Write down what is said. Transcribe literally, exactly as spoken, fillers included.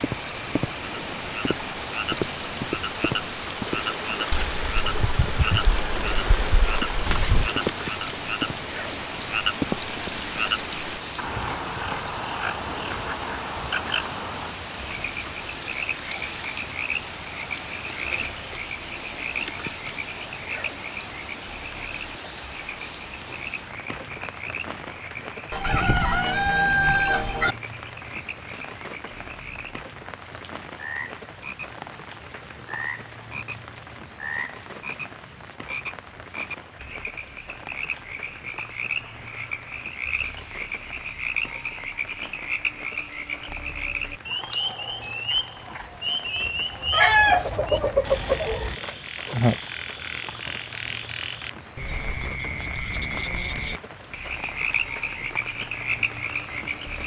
(no speech)